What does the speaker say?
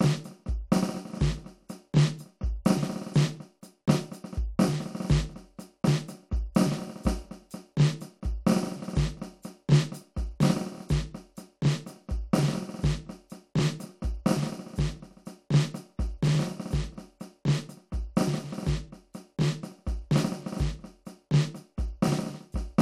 (no speech)